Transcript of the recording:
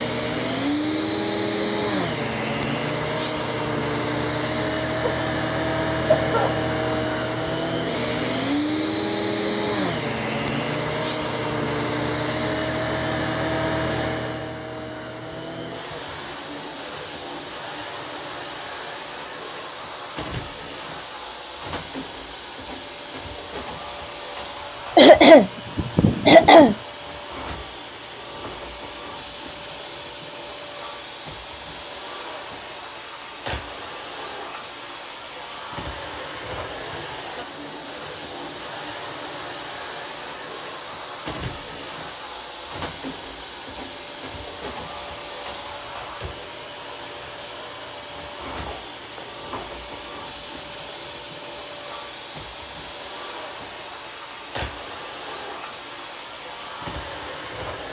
(no speech)